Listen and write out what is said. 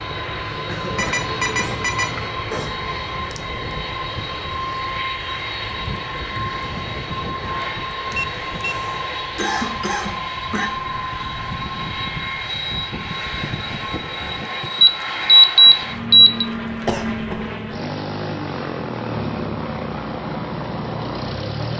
(no speech)